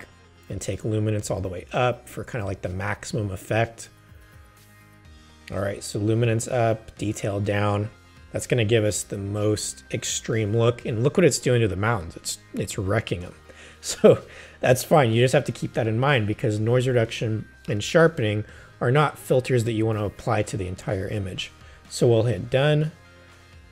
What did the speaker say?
back and take luminance all the way up for kind of like the maximum effect. All right, so luminance up, detail down. That's gonna give us the most extreme look, and look what it's doing to the mountains. It's wrecking them. So that's fine. You just have to keep that in mind, because noise reduction and sharpening are not filters that you want to apply to the entire image. So we'll hit done.